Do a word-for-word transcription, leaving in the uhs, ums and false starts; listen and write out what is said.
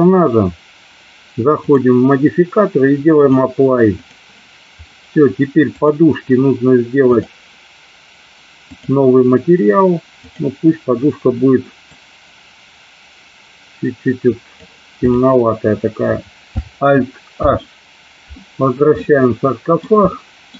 Надо. Заходим в модификатор и делаем Apply. Все, теперь подушке нужно сделать новый материал. Ну пусть подушка будет чуть-чуть вот темноватая такая. Alt H. Возвращаем в саркофаг.